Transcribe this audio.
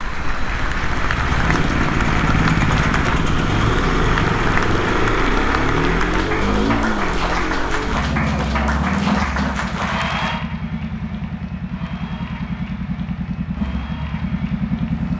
(no speech)